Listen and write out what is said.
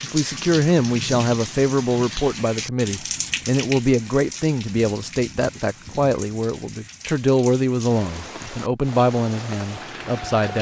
If we secure him, we shall have a favorable report by the committee, and it will be a great thing to be able to state that fact quietly where it will do. Mr. Dilworthy was alone, with an open Bible in his hand, upside down.